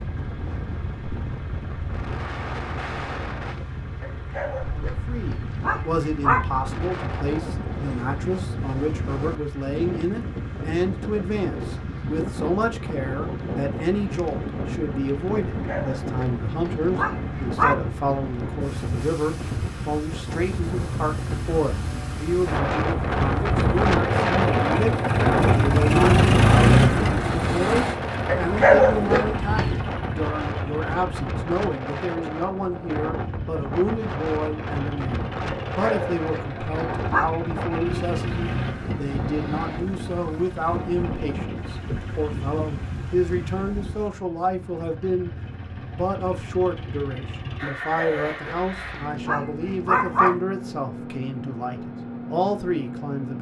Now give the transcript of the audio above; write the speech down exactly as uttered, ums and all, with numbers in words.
Free. Was it impossible to place the mattress on which Herbert was laying in it, and to advance with so much care that any jolt should be avoided? This time the hunters, instead of following the course of the river, plunged straight into the park before it. Do you imagine convicts were not sympathetic to the and they were attacked during your absence, knowing that there is no one here but a wounded boy and a man. But if they were compelled to bow before necessity, they did not do so without impatience. Poor fellow, his return to social life will have been but of short duration. The fire at the house, I shall believe that the thunder itself came to light it. All three climbed the